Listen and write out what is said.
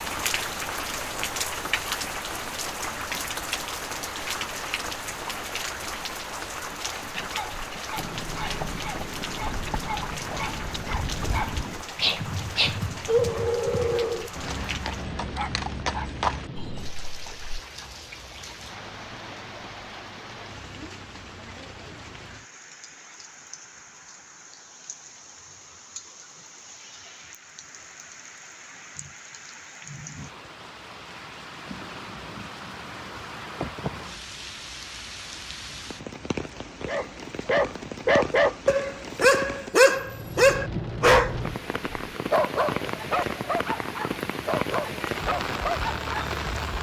(no speech)